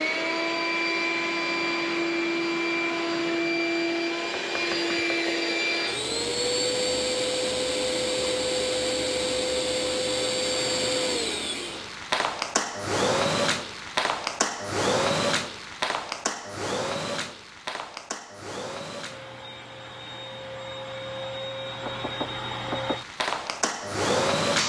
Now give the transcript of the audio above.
(no speech)